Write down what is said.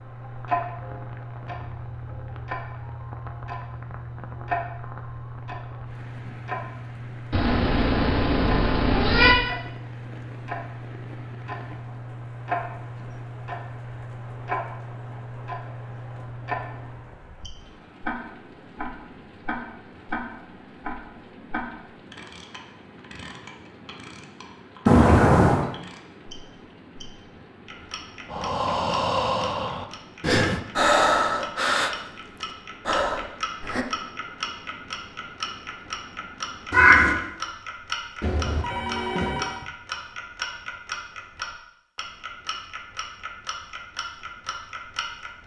(no speech)